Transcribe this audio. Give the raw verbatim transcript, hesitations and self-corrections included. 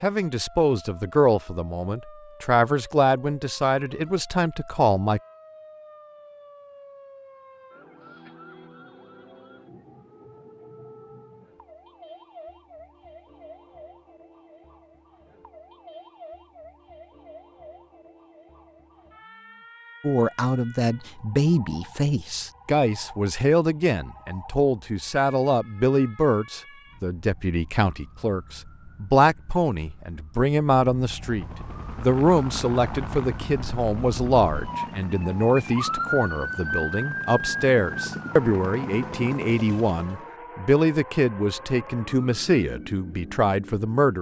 Having disposed of the girl for the moment, Travers Gladwin decided it was time to call Mike. Or out of that baby face. Geis was hailed again and told to saddle up Billy Burt's, the deputy county clerk's, black pony and bring him out on the street. The room selected for the kids' home was large and in the northeast corner of the building, upstairs. February eighteen eighty-one, Billy the Kid was taken to Mesilla to be tried for the murder